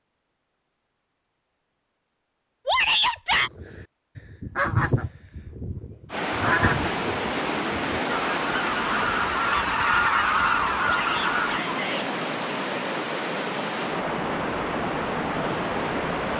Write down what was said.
What are you doing?